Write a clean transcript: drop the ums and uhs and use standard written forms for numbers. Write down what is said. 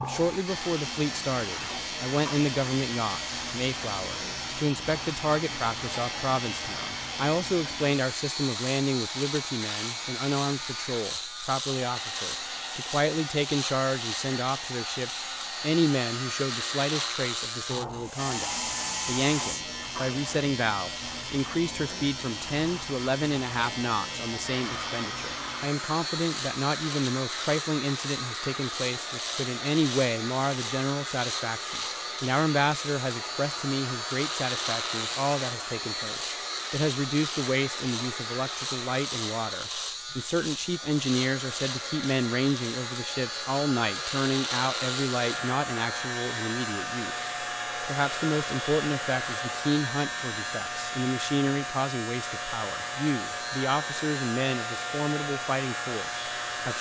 Shortly before the fleet started, I went in the government yacht, Mayflower, to inspect the target practice off Provincetown. I also explained our system of landing with Liberty men and unarmed patrol, properly officered, to quietly take in charge and send off to their ships any men who showed the slightest trace of disorderly conduct. The Yankin, by resetting valves, increased her speed from 10 to 11.5 knots on the same expenditure. I am confident that not even the most trifling incident has taken place which could in any way mar the general satisfaction, and our ambassador has expressed to me his great satisfaction with all that has taken place. It has reduced the waste in the use of electrical light and water, and certain chief engineers are said to keep men ranging over the ships all night, turning out every light not in actual and immediate use. Perhaps the most important effect is the keen hunt for defects in the machinery causing waste of power. You, the officers and men of this formidable fighting force, have